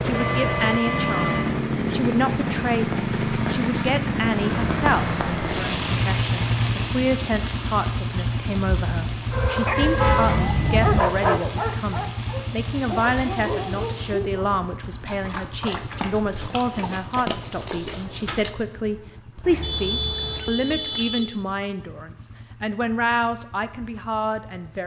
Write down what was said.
She would give Annie a chance. She would not betray her. She would get Annie herself for her own confession. A queer sense of heartsickness came over her. She seemed partly to guess already what was coming, making a violent effort not to show the alarm which was paling her cheeks and almost causing her heart to stop beating. She said quickly, "Please speak." "A limit even to my endurance, and when roused I can be hard and very